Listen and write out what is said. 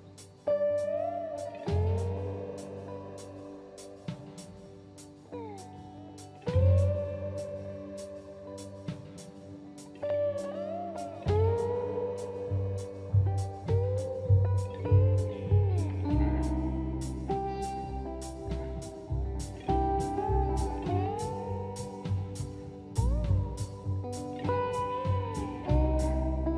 (no speech)